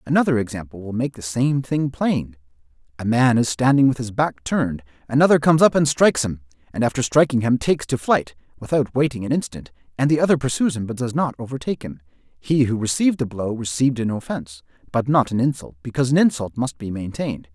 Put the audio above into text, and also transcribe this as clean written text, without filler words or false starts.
Another example will make the same thing plain. A man is standing with his back turned. Another comes up and strikes him, and after striking him takes to flight, without waiting an instant, and the other pursues him but does not overtake him. He who received the blow received an offense, but not an insult, because an insult must be maintained.